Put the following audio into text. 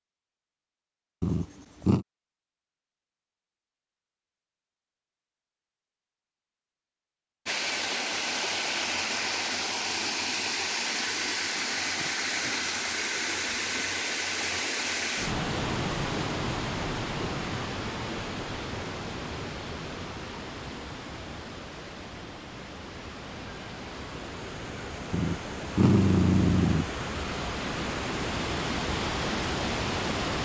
(no speech)